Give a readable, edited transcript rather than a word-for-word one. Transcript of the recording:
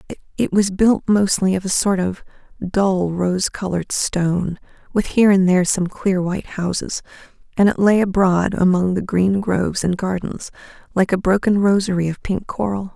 It was built mostly of a sort of dull rose-colored stone, with here and there some clear white houses, and it lay abroad among the green groves and gardens, like a broken rosary of pink coral.